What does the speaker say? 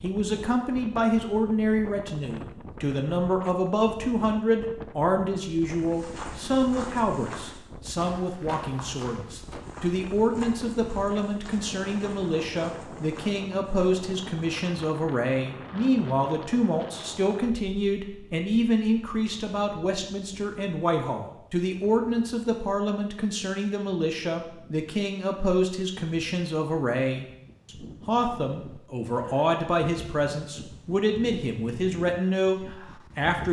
He was accompanied by his ordinary retinue, to the number of above 200, armed as usual, some with halberds, some with walking swords. To the ordinance of the Parliament concerning the militia, the king opposed his commissions of array. Meanwhile the tumults still continued, and even increased about Westminster and Whitehall. To the ordinance of the Parliament concerning the militia, the king opposed his commissions of array. Hotham, overawed by his presence, would admit him with his retinue. After